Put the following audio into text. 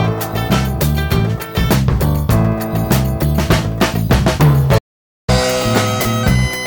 (no speech)